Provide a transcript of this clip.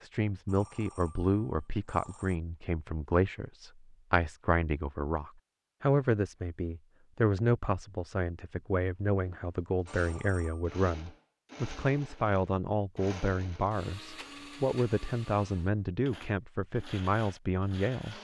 Streams milky or blue or peacock green came from glaciers, ice grinding over rock. However this may be, there was no possible scientific way of knowing how the gold-bearing area would run. With claims filed on all gold-bearing bars, what were the 10,000 men to do camped for 50 miles beyond Yale?